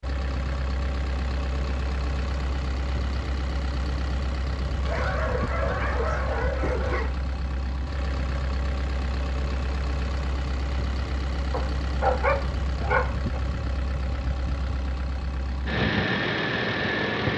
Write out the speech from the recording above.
(no speech)